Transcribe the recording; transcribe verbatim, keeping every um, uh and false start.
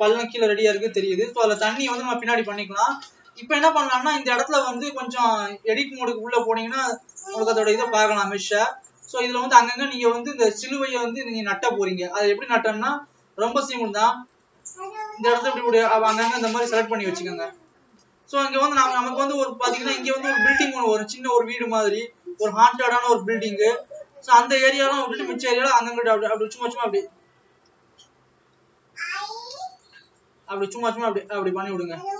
பள்ளம் கீழே ரெடியா இருக்கு தெரியுது. ஸோ அதில் தண்ணி வந்து நம்ம பின்னாடி பண்ணிக்கலாம். இப்போ என்ன பண்ணலாம்னா இந்த இடத்துல வந்து கொஞ்சம் எடிட் மோடுக்கு உள்ள போனீங்கன்னா உங்களுக்கு அதோட இதை பார்க்கலாம் மெஷ்ஷை. ஸோ இதில் வந்து அங்கங்கே நீங்கள் வந்து இந்த சிலுவையை வந்து நீங்கள் நட்ட போறீங்க. அது எப்படி நட்டோம்னா ரொம்ப சிம்பிள் தான். இந்த இடத்துல இப்படி அங்கங்கே இந்த மாதிரி செலக்ட் பண்ணி வச்சுக்கோங்க. ஸோ இங்கே வந்து நம்ம நமக்கு வந்து ஒரு பார்த்தீங்கன்னா இங்கே வந்து ஒரு பில்டிங் ஒன்று வரும், சின்ன ஒரு வீடு மாதிரி, ஒரு ஹாண்டடான ஒரு பில்டிங்கு. ஸோ அந்த ஏரியாலாம் விட்டுட்டு மிச்ச ஏரியாவில் அங்கங்கிட்ட அப்படி அப்படி சும்மா சும்மா அப்படி அப்படி சும்மா சும்மா அப்படி அப்படி பண்ணி விடுங்க.